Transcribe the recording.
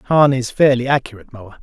Han is fairly accurate mower.